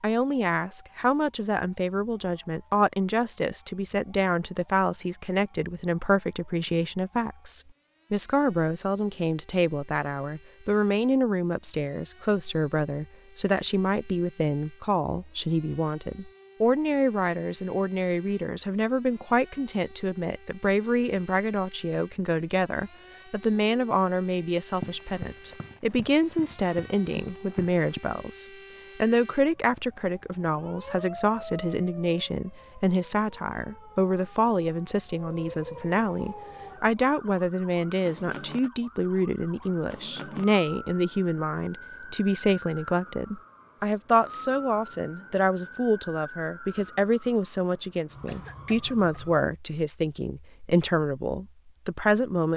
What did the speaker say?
I only ask, how much of that unfavorable judgment ought in justice to be set down to the fallacies connected with an imperfect appreciation of facts? Miss Scarborough seldom came to table at that hour, but remained in a room upstairs, close to her brother, so that she might be within call, should he be wanted. Ordinary writers and ordinary readers have never been quite content to admit that bravery and braggadocio can go together, that the man of honor may be a selfish pedant. It begins instead of ending with the marriage bells. And though critic after critic of novels has exhausted his indignation and his satire over the folly of insisting on these as a finale, I doubt whether the demand is not too deeply rooted in the English, nay, in the human mind, to be safely neglected. I have thought so often that I was a fool to love her, because everything was so much against me. Future months were, to his thinking, interminable. The present moment